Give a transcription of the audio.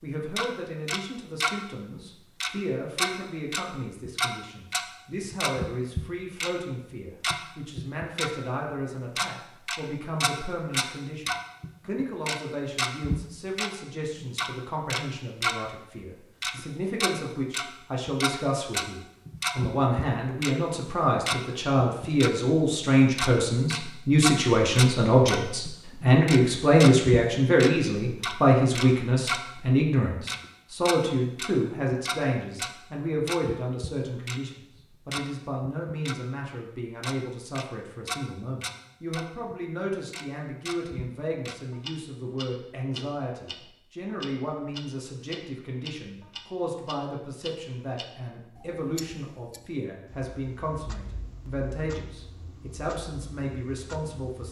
We have heard that in addition to the symptoms, fear frequently accompanies this condition. This, however, is free-floating fear, which is manifested either as an attack or becomes a permanent condition. Clinical observation yields several suggestions for the comprehension of neurotic fear, the significance of which I shall discuss with you. On the one hand, we are not surprised that the child fears all strange persons, new situations and objects, and we explain this reaction very easily by his weakness and ignorance. Solitude, too, has its dangers, and we avoid it under certain conditions. But it is by no means a matter of being unable to suffer it for a single moment. You have probably noticed the ambiguity and vagueness in the use of the word anxiety. Generally, one means a subjective condition caused by the perception that an evolution of fear has been consummated, advantageous. Its absence may be responsible for